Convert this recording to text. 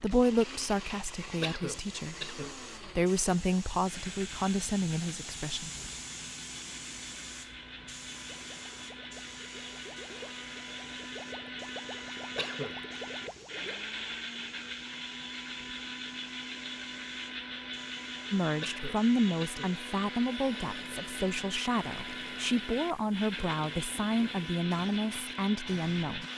The boy looked sarcastically at his teacher. There was something positively condescending in his expression. Emerged from the most unfathomable depths of social shadow, she bore on her brow the sign of the anonymous and the unknown.